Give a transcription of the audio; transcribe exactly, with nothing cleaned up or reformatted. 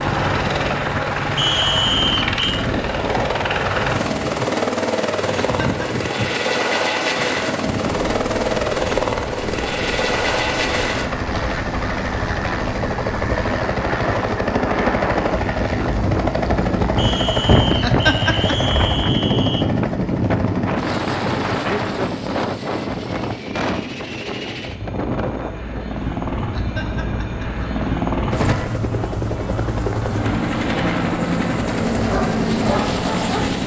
(no speech)